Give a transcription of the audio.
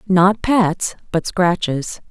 Not pets, but scratches.